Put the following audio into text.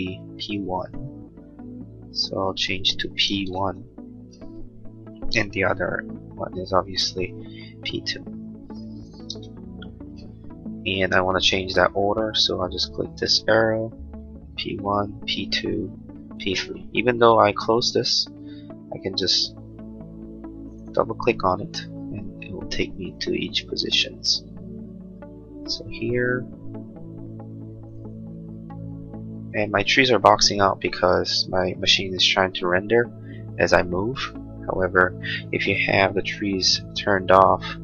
P1. So I'll change to P1. And the other one is obviously P2. And I want to change that order, so I'll just click this arrow, P1, P2, P3. Even though I close this, I can just double click on it and it will take me to each positions. So here, and my trees are boxing out because my machine is trying to render as I move. However, if you have the trees turned off,